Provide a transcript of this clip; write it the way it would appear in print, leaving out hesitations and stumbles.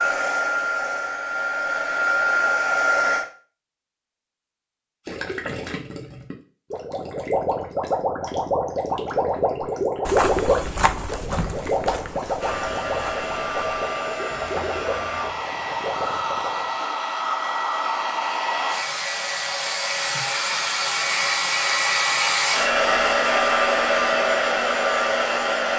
(no speech)